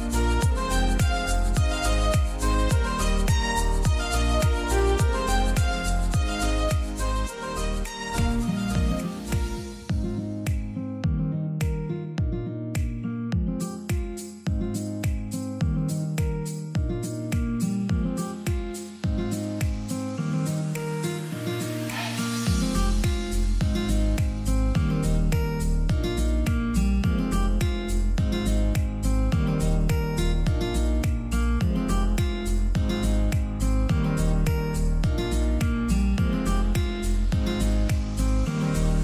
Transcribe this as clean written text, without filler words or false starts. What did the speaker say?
(no speech)